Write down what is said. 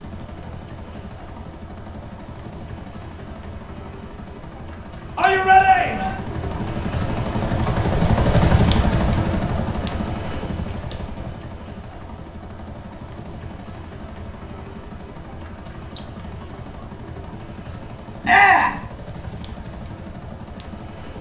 Are you ready?